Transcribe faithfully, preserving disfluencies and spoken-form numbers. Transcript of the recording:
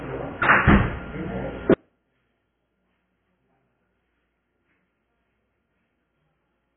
(no speech)